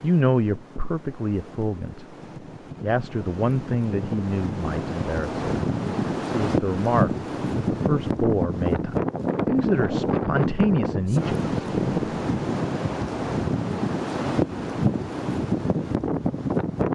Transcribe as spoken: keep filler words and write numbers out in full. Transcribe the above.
You know you're perfectly effulgent. He asked her the one thing that he knew might embarrass her. It was the remark the first Boer made to her. Things that are spontaneous in each of us.